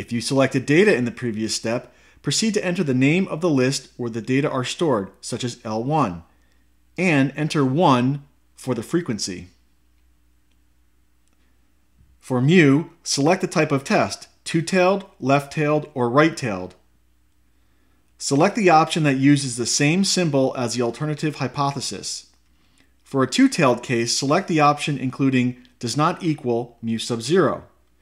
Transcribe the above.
If you selected data in the previous step, proceed to enter the name of the list where the data are stored, such as L1, and enter 1 for the frequency. For mu, select the type of test, two-tailed, left-tailed, or right-tailed. Select the option that uses the same symbol as the alternative hypothesis. For a two-tailed case, select the option including does not equal mu sub 0.